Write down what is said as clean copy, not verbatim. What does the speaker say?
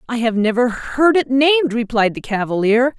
I have never heard it named, replied the cavalier.